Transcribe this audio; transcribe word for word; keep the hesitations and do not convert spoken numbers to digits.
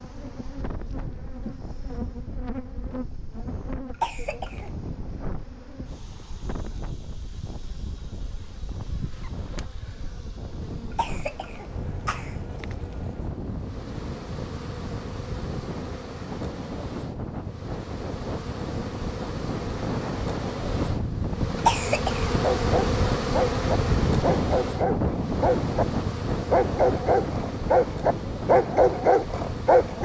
(no speech)